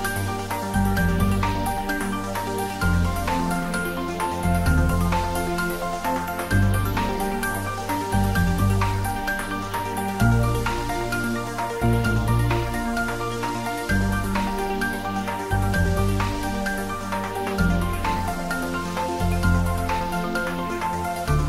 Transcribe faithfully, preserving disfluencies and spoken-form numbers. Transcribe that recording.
(no speech)